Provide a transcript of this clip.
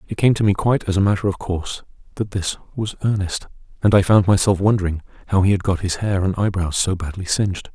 It came to me quite as a matter of course that this was Ernest, and I found myself wondering how he had got his hair and eyebrows so badly singed.